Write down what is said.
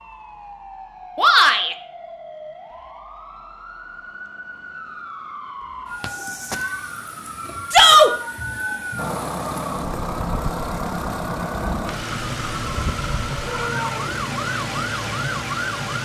Why?